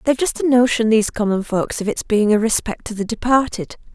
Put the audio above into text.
They've just a notion, these common folks, of its being a respect to the departed.